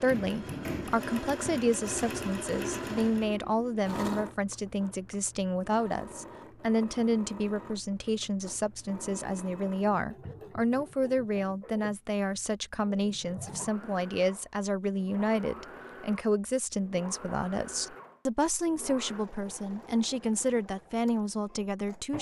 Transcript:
Thirdly, our complex ideas of substances being made all of them in reference to things existing without us, and intended to be representations of substances as they really are no further real than as they are such combinations of simple ideas as are really united, and coexist in things without us. A bustling, sociable person, and she considered that Fanny was altogether too